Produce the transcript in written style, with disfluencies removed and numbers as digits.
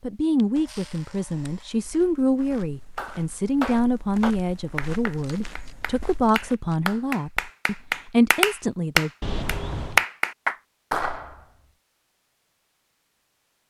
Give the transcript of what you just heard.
But being weak with imprisonment, she soon grew weary, and sitting down upon the edge of a little wood, took the box upon her lap, and instantly there